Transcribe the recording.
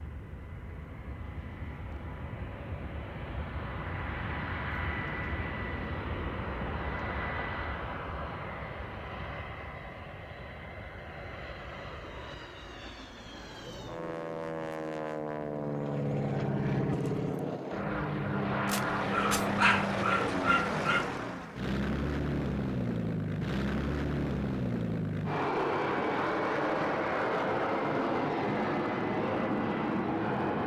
(no speech)